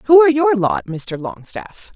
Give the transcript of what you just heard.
Who are your lot, Mr. Longstaff?